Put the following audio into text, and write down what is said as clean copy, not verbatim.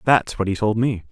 That's what he told me.